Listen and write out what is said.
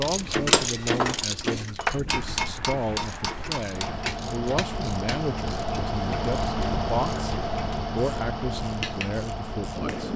dog said to the moment as in his purchase stall after play, "A rush from the manager," as in the depths of the box, or actors in the glare of the footlights.